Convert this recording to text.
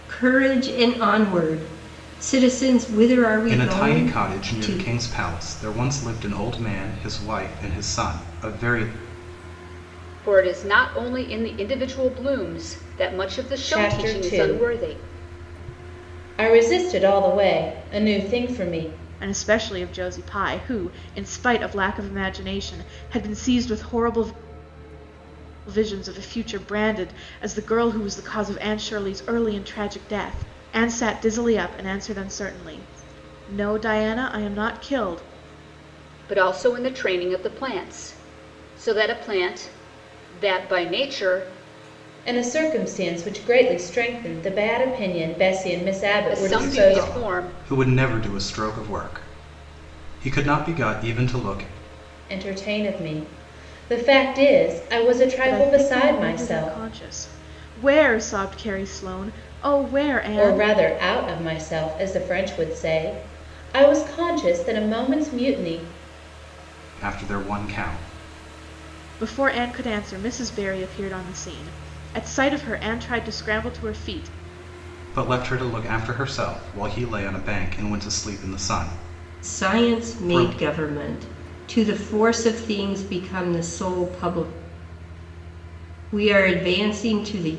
Courage and onward. Citizens, whither are we going? In a tiny cottage near the king's palace, there once lived an old man, his wife, and his son, For it is not only in the individual blooms that much of the show teaching is unworthy. I resisted all the way, a new thing for me. And especially of Josie Pye, who, in spite of lack of imagination, had been seized with horrible visions of a future branded as the girl who was the cause of Anne Shirley's early and tragic death. Anne sat dizzily up and answered uncertainly, "No, Diana, I am not killed." But also in the training of the plants, so that a plant, that by nature, and a circumstance which greatly strengthened the bad opinion Bessie and Miss Abbott were disposed of form, who would never do a stroke of work. He could not be got even to look entertain of me. The fact is, I was a trifle beside myself. "Where?" sobbed Carrie Sloane. "Oh, where, Anne?" Or rather, out of myself, as the French would say. I was conscious that a moment's mutiny after their one cow. Before Anne could answer, Mrs. Barry appeared on the scene. At sight of her, Anne tried to scramble to her feet, but left her to look after herself while he lay on a bank and went to sleep in the sun. Science made government. To the force of things become the sole public. We are advancing to the